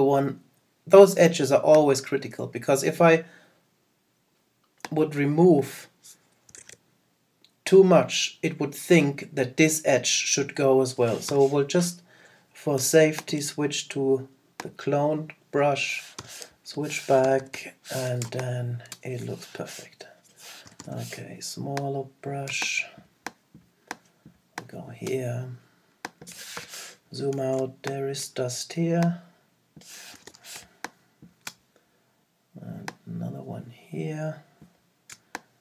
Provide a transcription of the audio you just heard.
those edges are always critical, because if I would remove too much, it would think that this edge should go as well. So we'll just, for safety, switch to the clone brush, switch back, and then it looks perfect. Okay, smaller brush, go here, zoom out, there is dust here, and another one here,